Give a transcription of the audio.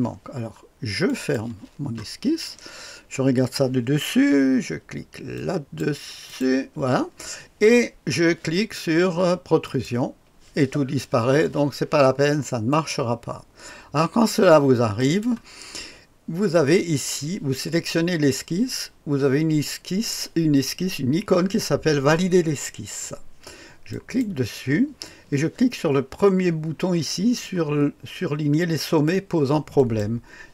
manque. Alors, je ferme mon esquisse, je regarde ça de dessus, je clique là-dessus, voilà, et je clique sur protrusion, et tout disparaît, donc c'est pas la peine, ça ne marchera pas. Alors, quand cela vous arrive, vous avez ici, vous sélectionnez l'esquisse, vous avez une icône qui s'appelle valider l'esquisse. Je clique dessus et je clique sur le premier bouton ici, surligner les sommets posant problème.